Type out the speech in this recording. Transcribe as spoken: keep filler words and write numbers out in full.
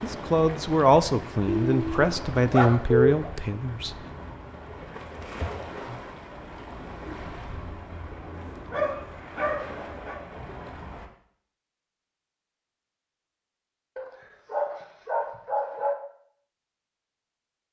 His clothes were also cleaned and pressed by the imperial tailors.